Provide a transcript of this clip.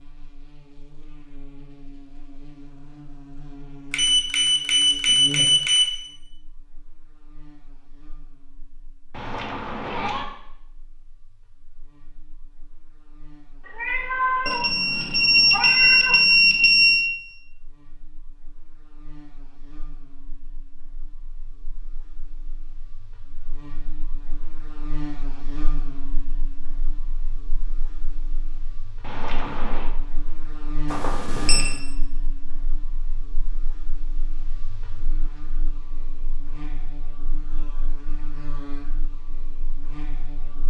(no speech)